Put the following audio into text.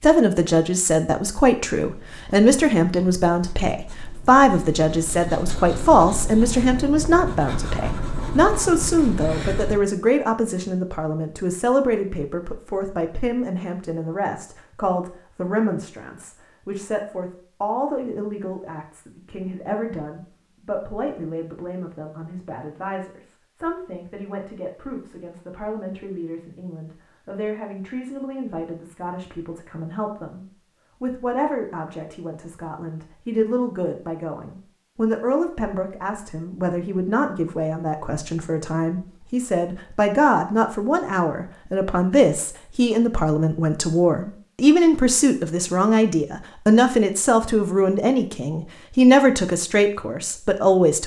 7 of the judges said that was quite true, and Mr. Hampton was bound to pay. 5 of the judges said that was quite false, and Mr. Hampton was not bound to pay. Not so soon, though, but that there was a great opposition in the Parliament to a celebrated paper put forth by Pym and Hampton and the rest, called the Remonstrance, which set forth all the illegal acts that the king had ever done, but politely laid the blame of them on his bad advisers. Some think that he went to get proofs against the parliamentary leaders in England of their having treasonably invited the Scottish people to come and help them. With whatever object he went to Scotland, he did little good by going. When the Earl of Pembroke asked him whether he would not give way on that question for a time, he said, "By God, not for 1 hour," and upon this he and the Parliament went to war. Even in pursuit of this wrong idea, enough in itself to have ruined any king, he never took a straight course, but always